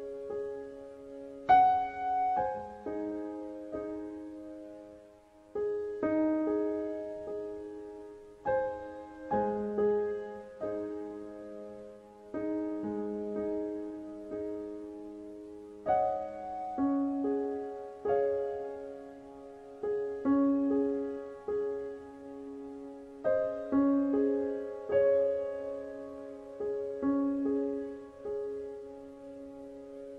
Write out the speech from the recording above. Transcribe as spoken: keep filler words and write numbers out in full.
(no speech)